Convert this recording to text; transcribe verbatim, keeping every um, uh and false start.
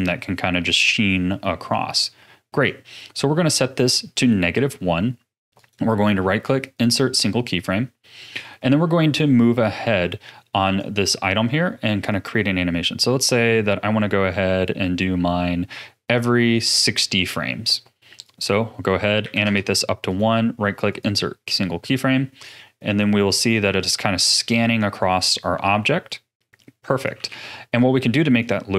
that can kind of just sheen across. Great. So we're going to set this to negative one. We're going to right click, insert single keyframe. And then we're going to move ahead on this item here and kind of create an animation. So let's say that I want to go ahead and do mine every sixty frames. So we'll go ahead, animate this up to one, right click, insert single keyframe. And then we will see that it is kind of scanning across our object. Perfect. And what we can do to make that look